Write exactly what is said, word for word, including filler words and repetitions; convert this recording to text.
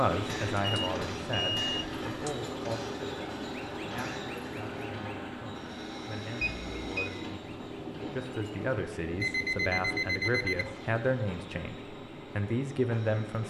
Because, as I have already said, the goal of the was just as the other cities, Sebaste and Agrippius, had their names changed, and these given them from